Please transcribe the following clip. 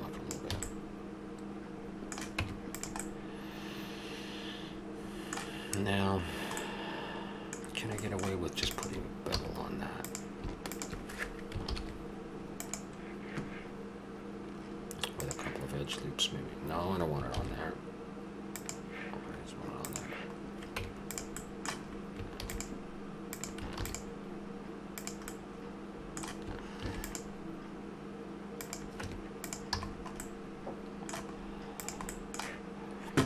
Now, can I get away with just putting bevel on that? With a couple of edge loops, maybe. No, I don't want it on there. I just want it on there.